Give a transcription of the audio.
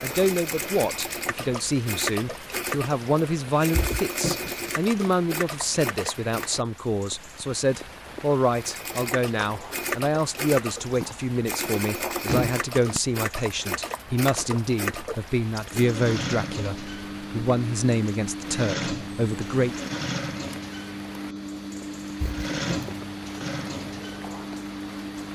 I don't know but what, if you don't see him soon, he'll have one of his violent fits. I knew the man would not have said this without some cause, so I said, "All right, I'll go now," and I asked the others to wait a few minutes for me, as I had to go and see my patient. He must indeed have been that Voivode Dracula, who won his name against the Turk over the great...